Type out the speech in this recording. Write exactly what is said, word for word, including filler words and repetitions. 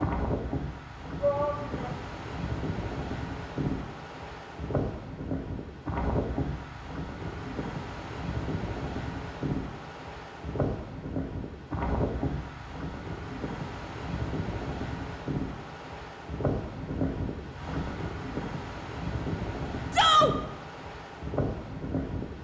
(no speech)